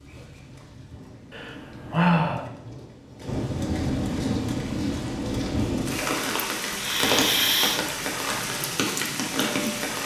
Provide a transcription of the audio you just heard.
(no speech)